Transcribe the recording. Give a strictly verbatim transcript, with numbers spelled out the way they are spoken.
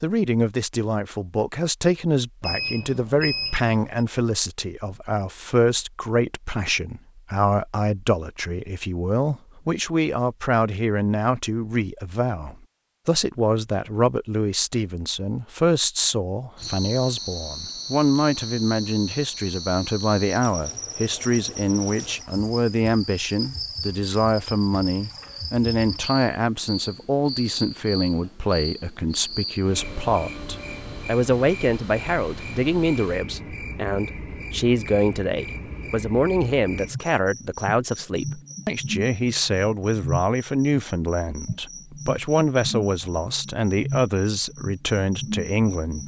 The reading of this delightful book has taken us back into the very pang and felicity of our first great passion, our idolatry, if you will, which we are proud here and now to re-avow. Thus it was that Robert Louis Stevenson first saw Fanny Osborne. One might have imagined histories about her by the hour, histories in which unworthy ambition, the desire for money, and an entire absence of all decent feeling would play a conspicuous part. I was awakened by Harold digging me in the ribs, and "She's Going Today" was the morning hymn that scattered the clouds of sleep. Next year he sailed with Raleigh for Newfoundland, but one vessel was lost and the others returned to England.